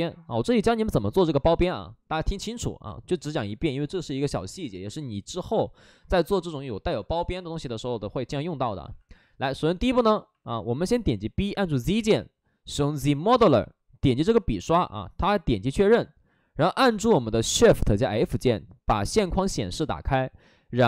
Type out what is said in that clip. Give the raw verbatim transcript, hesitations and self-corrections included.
啊，我这里教你们怎么做这个包边啊，大家听清楚啊，就只讲一遍，因为这是一个小细节，也是你之后在做这种有带有包边的东西的时候的会这样用到的。来，首先第一步呢，啊，我们先点击 B， 按住 Z 键，使用 Z Modeler， 点击这个笔刷啊，它点击确认，然后按住我们的 Shift 加 F 键，把线框显示打开，然